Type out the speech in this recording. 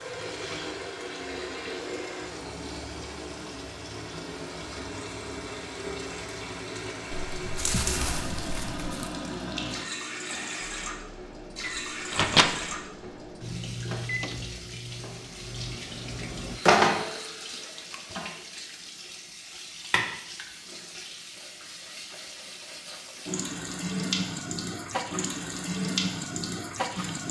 (no speech)